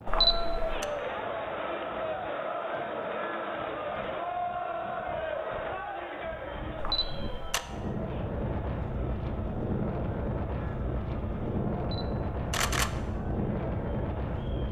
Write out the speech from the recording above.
(no speech)